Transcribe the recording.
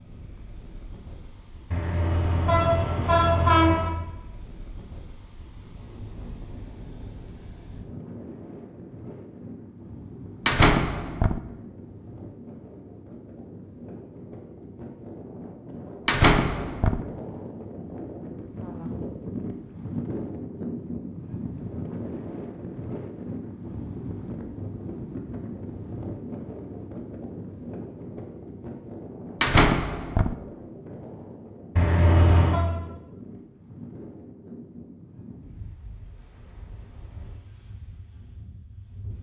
(no speech)